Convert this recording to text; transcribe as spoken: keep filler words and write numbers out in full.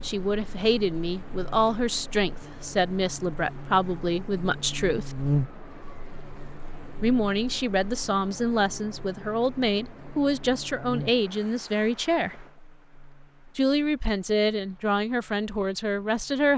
She would have hated me with all her strength, said Miss Le Bret, probably with much truth. Mm. Every morning she read the Psalms in lessons with her old maid, who was just her own age in this very chair. Julie repented, and drawing her friend towards her, rested her